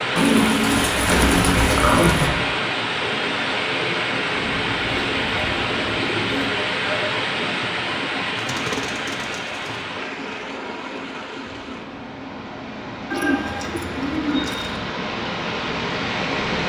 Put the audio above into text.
(no speech)